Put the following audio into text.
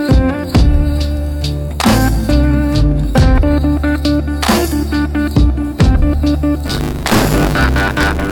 (no speech)